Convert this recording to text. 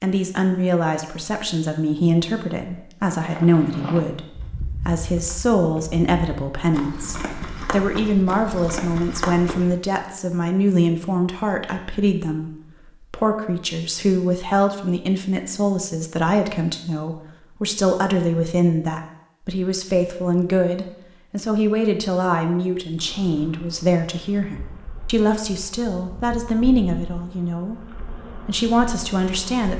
and these unrealized perceptions of me he interpreted, as I had known that he would, as his soul's inevitable penance. There were even marvelous moments when, from the depths of my newly informed heart, I pitied them, poor creatures who, withheld from the infinite solaces that I had come to know, were still utterly within that. But he was faithful and good, and so he waited till I, mute and chained, was there to hear him. She loves you still. That is the meaning of it all, you know. And she wants us to understand that